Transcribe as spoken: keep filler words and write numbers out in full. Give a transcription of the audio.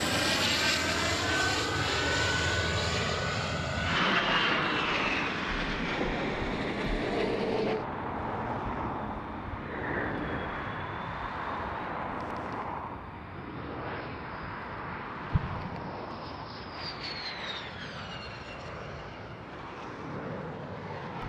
(no speech)